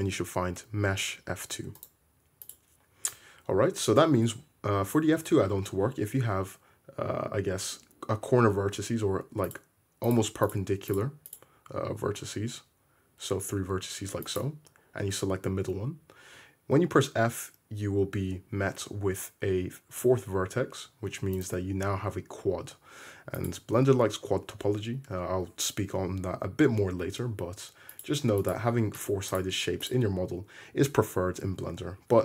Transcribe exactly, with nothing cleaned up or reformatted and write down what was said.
and you should find mesh F two. All right, so that means uh, for the F two add-on to work, if you have, uh, I guess, a corner vertices or like almost perpendicular uh, vertices, so three vertices like so, and you select the middle one. When you press F, you will be met with a fourth vertex, which means that you now have a quad. And Blender likes quad topology. Uh, I'll speak on that a bit more later, but just know that having four-sided shapes in your model is preferred in Blender. But